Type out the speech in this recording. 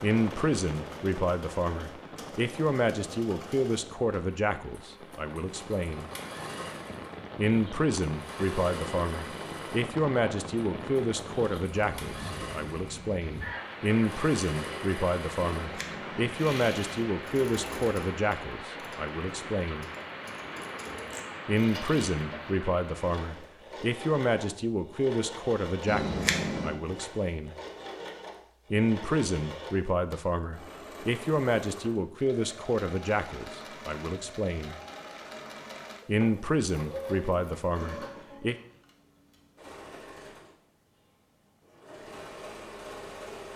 "In prison," replied the farmer. "If your majesty will clear this court of the jackals, I will explain." "In prison," replied the farmer. "If your majesty will clear this court of the jackals, I will explain." "In prison," replied the farmer. "If your majesty will clear this court of the jackals, I will explain." "In prison," replied the farmer. "If your majesty will clear this court of the jackals, I will explain." "In prison," replied the farmer. "If your majesty will clear this court of the jackals, I will explain." "In prison," replied the farmer.